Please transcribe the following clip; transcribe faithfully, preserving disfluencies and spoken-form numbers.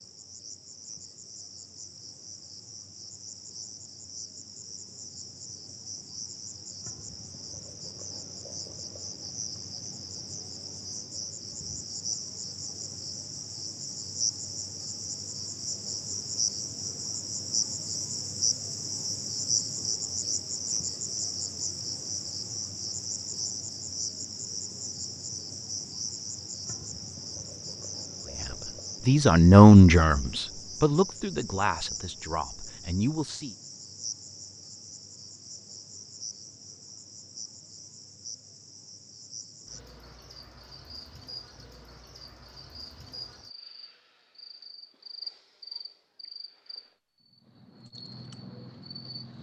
These are known germs, but look through the glass at this drop and you will see.